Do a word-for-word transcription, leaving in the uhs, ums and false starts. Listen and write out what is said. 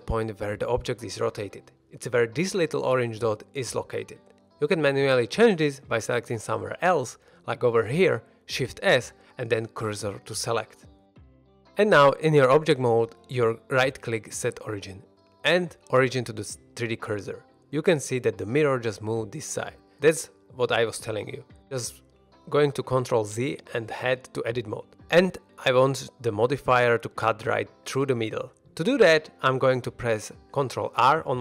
point where the object is rotated. It's where this little orange dot is located. You can manually change this by selecting somewhere else, like over here, Shift S, and then cursor to select. And now in your object mode, you right-click Set Origin and Origin to the three D cursor. You can see that the mirror just moved this side. That's what I was telling you. Just going to Control Z and head to Edit mode. And I want the modifier to cut right through the middle. To do that, I'm going to press Control R on